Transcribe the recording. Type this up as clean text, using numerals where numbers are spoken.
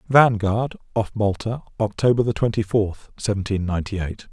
Vanguard, off Malta, October the 24th, 1798.